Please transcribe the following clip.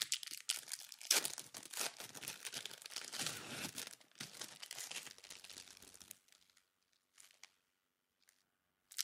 (no speech)